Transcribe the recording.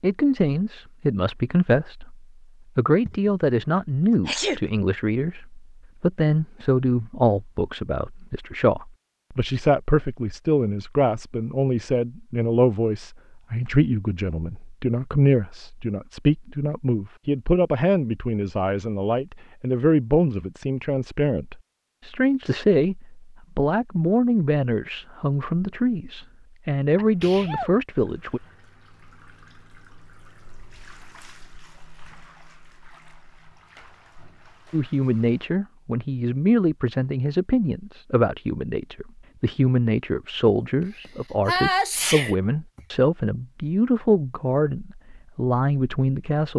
It contains, it must be confessed, a great deal that is not new to English readers, but then so do all books about Mr. Shaw. But she sat perfectly still in his grasp, and only said, in a low voice, "I entreat you, good gentlemen, do not come near us. Do not speak, do not move." He had put up a hand between his eyes and the light, and the very bones of it seemed transparent. Strange to say, black mourning banners hung from the trees, and every door in the first village human nature when he is merely presenting his opinions about human nature. The human nature of soldiers, of artists, of women, himself in a beautiful garden lying between the castle